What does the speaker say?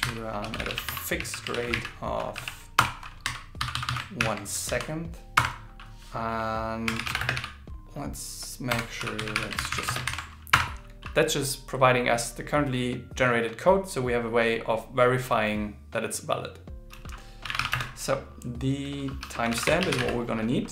run at a fixed rate of 1 second. And let's make sure that's just providing us the currently generated code, so we have a way of verifying that it's valid. So the timestamp is what we're gonna need.